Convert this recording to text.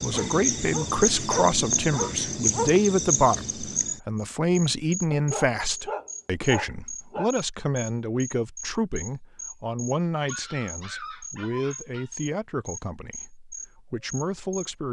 was a great big crisscross of timbers, with Dave at the bottom, and the flames eating in fast. Vacation. Let us commend a week of trooping on one-night stands with a theatrical company, which mirthful experience